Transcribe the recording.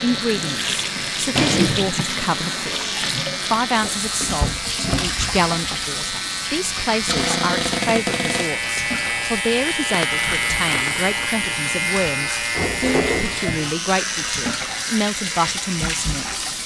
Ingredients. Sufficient water to cover the fish. 5 ounces of salt to each gallon of water. These places are its favourite resorts, for there it is able to obtain great quantities of worms, food peculiarly grateful to it, melted butter to moisten it,